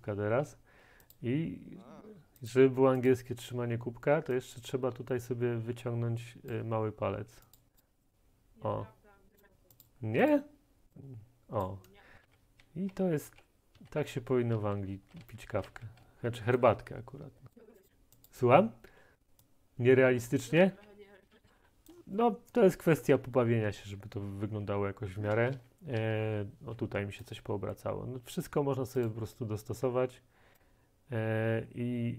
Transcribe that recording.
teraz. I żeby było angielskie trzymanie kubka, to jeszcze trzeba tutaj sobie wyciągnąć mały palec. O. Nie? O. I to jest, tak się powinno w Anglii pić kawkę. Znaczy herbatkę akurat. Słucham? Nierealistycznie? No, to jest kwestia pobawienia się, żeby to wyglądało jakoś w miarę. No tutaj mi się coś poobracało. No, wszystko można sobie po prostu dostosować i